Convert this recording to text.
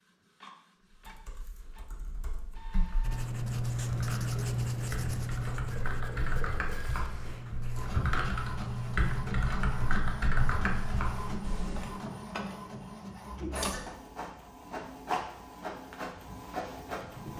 (no speech)